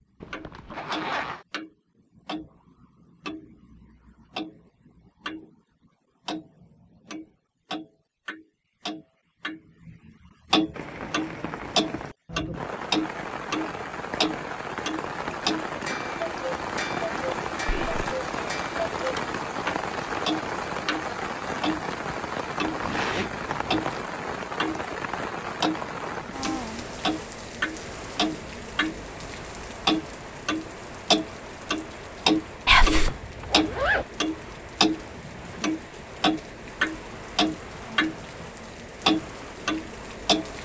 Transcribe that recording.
(no speech)